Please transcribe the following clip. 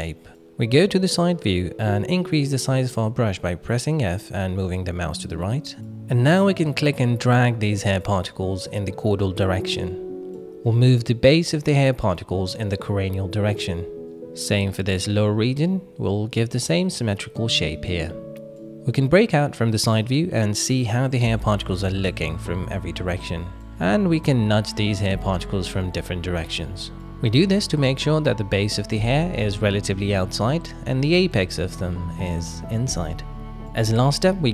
We go to the side view and increase the size of our brush by pressing F and moving the mouse to the right. And now we can click and drag these hair particles in the caudal direction. We'll move the base of the hair particles in the cranial direction. Same for this lower region, we'll give the same symmetrical shape here. We can break out from the side view and see how the hair particles are looking from every direction. And we can nudge these hair particles from different directions. We do this to make sure that the base of the hair is relatively outside and the apex of them is inside. As a last step, we